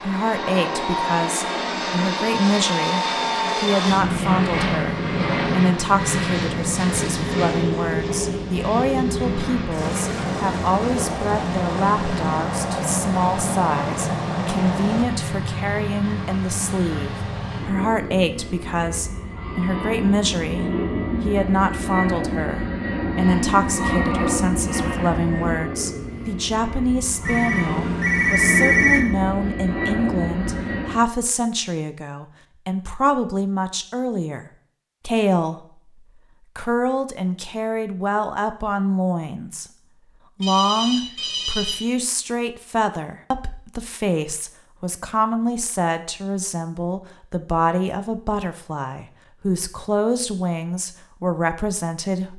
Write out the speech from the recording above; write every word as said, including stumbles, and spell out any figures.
Her heart ached because, in her great misery, he had not fondled her and intoxicated her senses with loving words. The Oriental peoples have always bred their lapdogs to small size, convenient for carrying in the sleeve. Her heart ached because, in her great misery, he had not fondled her and intoxicated her senses with loving words. The Japanese Spaniel was certainly known in England half a century ago, and probably much earlier. Tail, curled and carried well up on loins. Long, profuse straight feather up the face was commonly said to resemble the body of a butterfly, whose closed wings were represented